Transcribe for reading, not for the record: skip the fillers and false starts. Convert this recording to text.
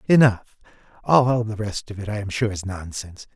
Enough. All the rest of it, I am sure, is nonsense.